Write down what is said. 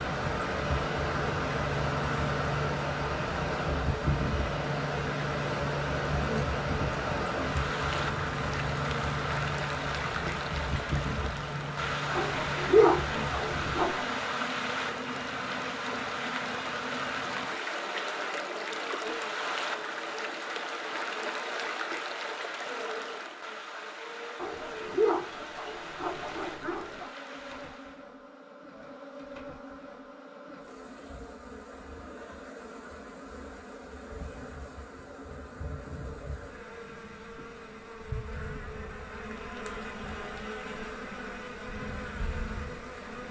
(no speech)